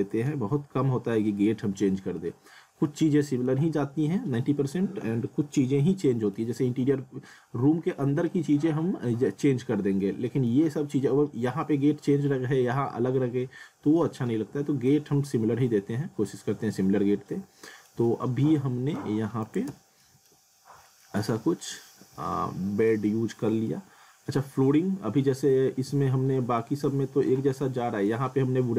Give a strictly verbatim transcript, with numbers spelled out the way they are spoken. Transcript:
देते हैं, बहुत कम होता है कि गेट हम चेंज कर दे। कुछ चीज़ें सिमिलर ही जाती हैं नाइन्टी परसेंट एंड कुछ चीज़ें ही चेंज होती है, जैसे इंटीरियर रूम के अंदर की चीज़ें हम चेंज कर देंगे, लेकिन ये सब चीज़ें अगर यहाँ पे गेट चेंज रहे यहाँ अलग रहे तो वो अच्छा नहीं लगता है। तो गेट हम सिमिलर ही देते हैं, कोशिश करते हैं सिमिलर गेट दें। तो अभी हमने यहाँ पे ऐसा कुछ आ, बेड यूज कर लिया। अच्छा फ्लोरिंग, अभी जैसे इसमें हमने बाकी सब में तो एक जैसा जा रहा है, यहाँ पे हमने